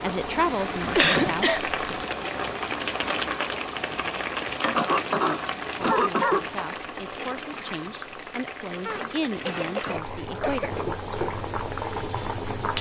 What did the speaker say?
as it travels north and south. Its course is changed and it flows in again towards the equator.